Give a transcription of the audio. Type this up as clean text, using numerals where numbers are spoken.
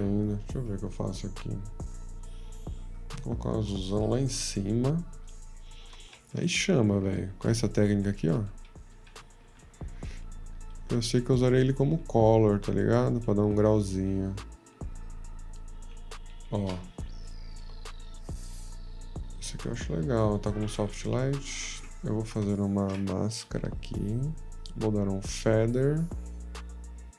ainda. Deixa eu ver o que eu faço aqui. Vou colocar um azulzão lá em cima. Aí chama, velho. Com essa técnica aqui, ó. Eu sei que eu usarei ele como color, tá ligado? Pra dar um grauzinho. Ó. Esse aqui eu acho legal. Tá como soft light. Eu vou fazer uma máscara aqui. Vou dar um feather.